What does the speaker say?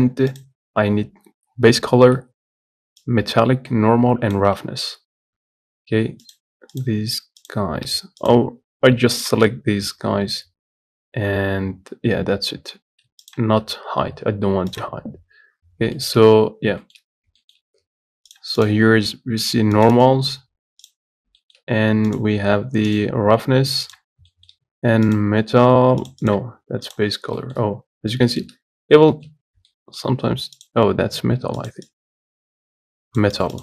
I need base color, metallic, normal, and roughness. Okay, these guys. Oh, I just select these guys, and yeah, that's it. Not hide. I don't want to hide. Okay, so yeah. So here is, we see normals, and we have the roughness and metal. No, that's base color. Oh, as you can see, it will sometimes. Oh, that's metal, I think. Metal.